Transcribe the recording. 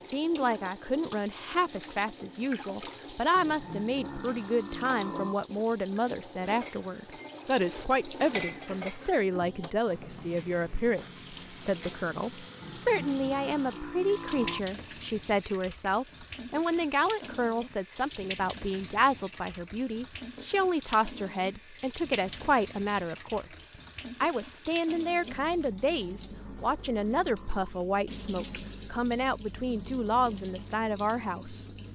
Seemed like I couldn't run half as fast as usual, but I must have made pretty good time from what Mord and Mother said afterward. "That is quite evident from the fairy-like delicacy of your appearance," said the Colonel. "Certainly I am a pretty creature," she said to herself, and when the gallant Colonel said something about being dazzled by her beauty, she only tossed her head and took it as quite a matter of course. I was standing there kind of dazed, watching another puff of white smoke coming out between two logs in the side of our house.